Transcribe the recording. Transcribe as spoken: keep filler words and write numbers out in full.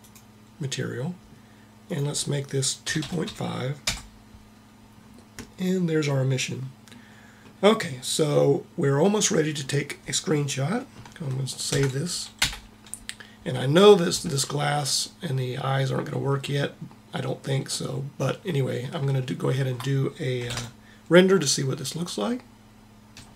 material. And let's make this two point five. And there's our emission. Okay, so we're almost ready to take a screenshot. I'm going to save this. And I know this, this glass and the eyes aren't going to work yet. I don't think so. But anyway, I'm going to do, go ahead and do a uh, render to see what this looks like.